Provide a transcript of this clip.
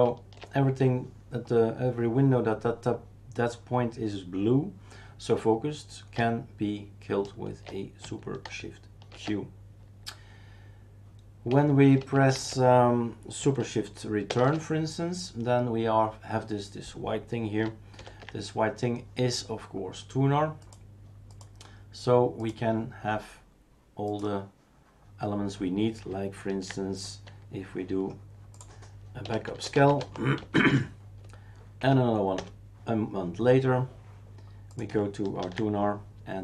So everything at every window that point is blue, so focused, can be killed with a Super Shift Q. When we press Super Shift Return, for instance, then we have this white thing here. This white thing is of course tuner, so we can have all the elements we need, like for instance if we do a backup scale and another one a month later, we go to our tuner